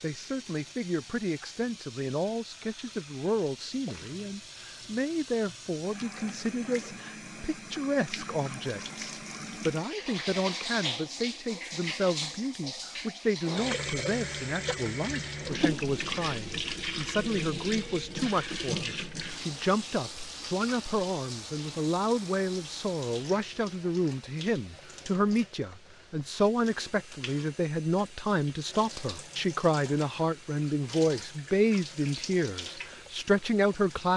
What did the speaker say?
They certainly figure pretty extensively in all sketches of rural scenery, and may therefore be considered as picturesque objects. But I think that on canvas they take to themselves beauties which they do not possess in actual life. Grushenka was crying, and suddenly her grief was too much for her. She jumped up, flung up her arms, and with a loud wail of sorrow rushed out of the room to him, to her Mitya, and so unexpectedly that they had not time to stop her. She cried in a heart-rending voice, bathed in tears, stretching out her